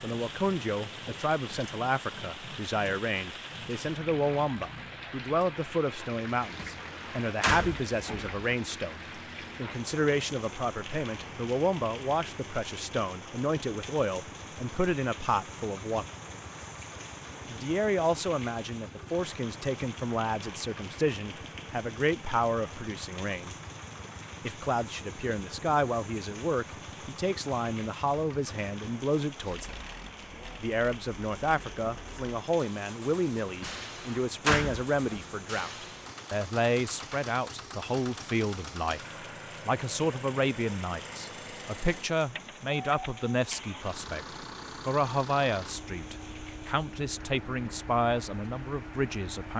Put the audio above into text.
When the Wakonjo, a tribe of Central Africa, desire rain, they send to the Wawamba, who dwell at the foot of snowy mountains, and are the happy possessors of a rainstone. In consideration of a proper payment, the Wawamba wash the precious stone, anoint it with oil, and put it in a pot full of water. Dieri also imagined that the foreskins taken from lads at circumcision have a great power of producing rain. If clouds should appear in the sky while he is at work, he takes lime in the hollow of his hand and blows it towards them. The Arabs of North Africa fling a holy man willy-nilly into a spring as a remedy for drought. There lay spread out the whole field of life, like a sort of Arabian Nights, a picture made up of the Nevsky Prospect, Gorohovaya Street, countless tapering spires and a number of bridges apparently